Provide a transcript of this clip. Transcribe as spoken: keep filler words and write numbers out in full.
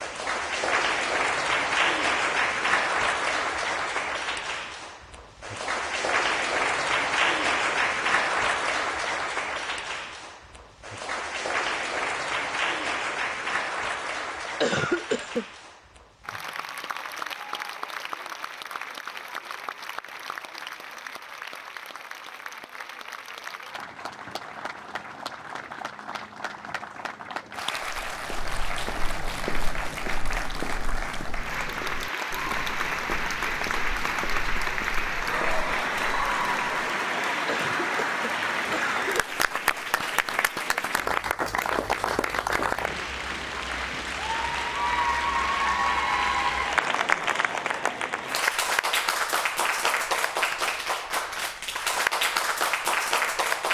(no speech)